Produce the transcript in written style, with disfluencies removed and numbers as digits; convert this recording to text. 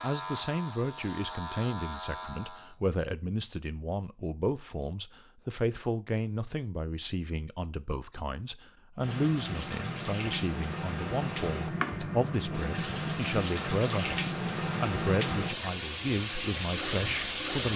As the same virtue is contained in the sacrament, whether administered in one or both forms, the faithful gain nothing by receiving under both kinds, and lose nothing by receiving under one form. Of this bread he shall live forever, and the bread which I will give is my flesh for the